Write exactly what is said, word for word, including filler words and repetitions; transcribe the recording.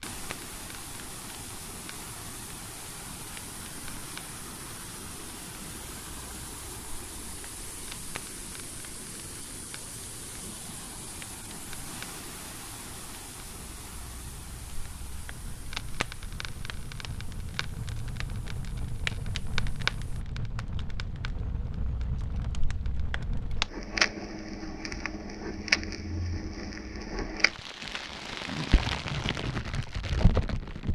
(no speech)